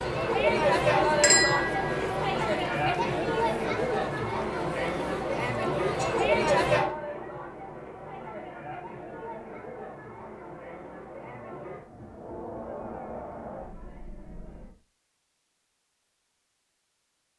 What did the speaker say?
(no speech)